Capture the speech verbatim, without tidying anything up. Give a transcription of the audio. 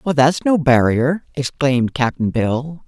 "Well, that's no barrier," exclaimed Cap'n Bill.